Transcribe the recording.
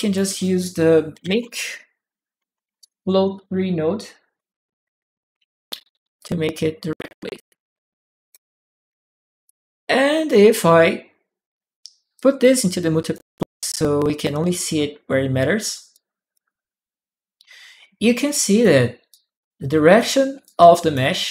can just use the make float 3 node to make it directly. And if I put this into the multiplex so we can only see it where it matters, you can see that the direction of the mesh